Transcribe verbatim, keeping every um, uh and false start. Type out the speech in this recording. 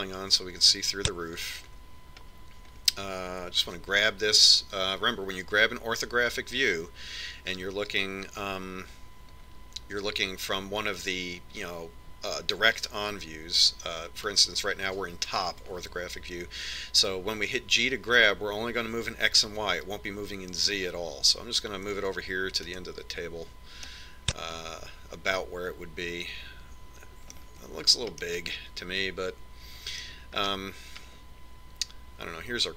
on so we can see through the roof. I uh, just want to grab this. Uh, remember, when you grab an orthographic view and you're looking, um, you're looking from one of the, you know, uh, direct on views. Uh, for instance, right now we're in top orthographic view. So when we hit G to grab, we're only going to move in X and Y. It won't be moving in Z at all. So I'm just going to move it over here to the end of the table, uh, about where it would be. It looks a little big to me, but um, I don't know. Here's our